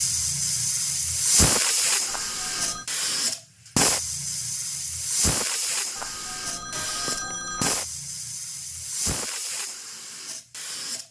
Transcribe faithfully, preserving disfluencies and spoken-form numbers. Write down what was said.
(no speech)